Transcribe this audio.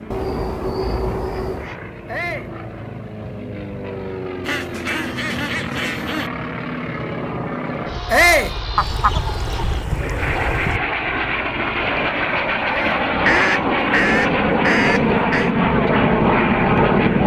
(no speech)